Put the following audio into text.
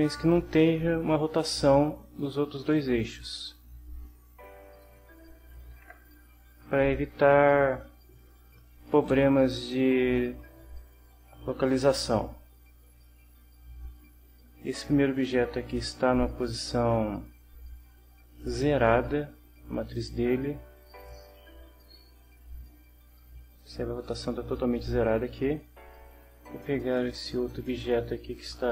vez que não tenha uma rotação dos outros dois eixos, para evitar problemas de localização. Esse primeiro objeto aqui está numa posição zerada, a matriz dele. Observe, a rotação está totalmente zerada aqui. Vou pegar esse outro objeto aqui que está